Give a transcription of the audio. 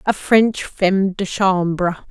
a French femme de chambre.